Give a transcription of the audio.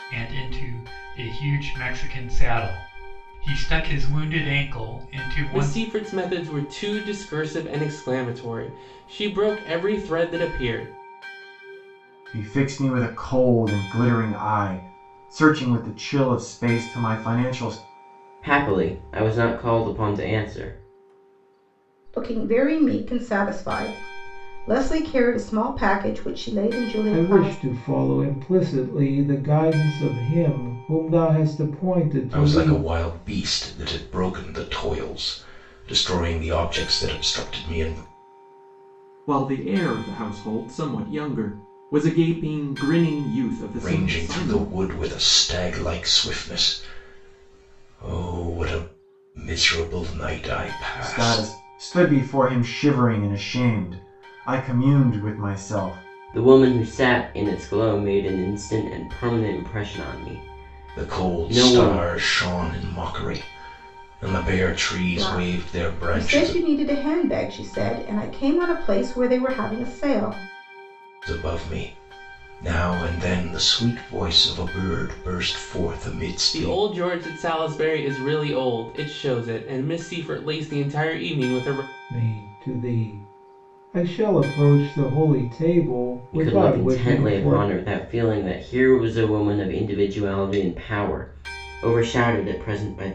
and into a huge Mexican saddle. He stuck his wounded ankle into one... Miss Seyffert's methods were too discursive and exclamatory. She broke every thread that appeared. He fixed me with a cold and glittering eye, searching with the chill of space to my financials. Happily, I was not called upon to answer. Looking very meek and satisfied, Leslie carried a small package which she laid in Julian's lap. I wish to follow implicitly the guidance of him whom thou hast appointed to I was like a wild beast that had broken the toils, destroying the objects that obstructed me and... While the heir of the household, somewhat younger, was a gaping, grinning youth of the same ranging through the wood with a stag-like swiftness. Oh, what a miserable night I passed. Status stood before him shivering and ashamed. I communed with myself. The woman who sat in its glow made an instant and permanent impression on me. The cold stars shone in mockery, and the bare trees waved their branches. You said you needed a handbag, she said, and I came on a place where they were having a sale. Above me, now and then the sweet voice of a bird burst forth amidst the old George at Salisbury is really old, it shows it, and Miss Seyffert laced the entire evening with her... Me to thee. I shall approach the holy table without wishing for... He could look intently upon her without feeling that here was a woman of individuality and power, overshadowed at present by